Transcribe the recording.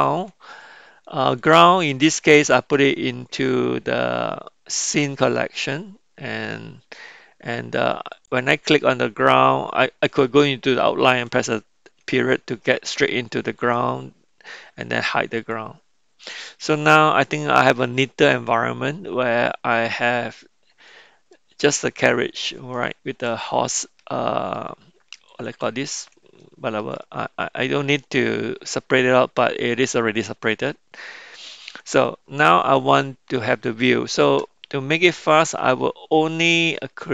Ground, in this case, I put it into the scene collection, and when I click on the ground, I could go into the outline and press a period to get straight into the ground and then hide the ground. So now I think I have a neater environment where I have just a carriage, right, with the horse, what I call this, whatever. I don't need to separate it out, but it is already separated. So now I want to have the view. So to make it fast, I will only